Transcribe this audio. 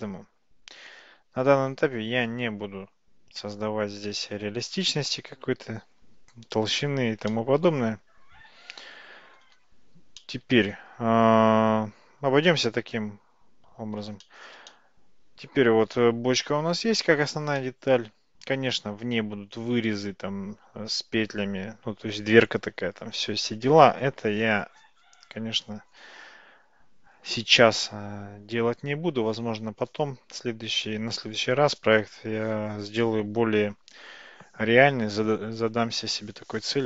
На данном этапе я не буду создавать здесь реалистичности какой-то, толщины и тому подобное. Теперь обойдемся таким образом. Теперь вот бочка у нас есть как основная деталь. Конечно, в ней будут вырезы там с петлями, ну то есть дверка такая, там все дела. Это я, конечно, сейчас делать не буду. Возможно, потом, на следующий раз проект я сделаю более реальный, задамся себе такой целью.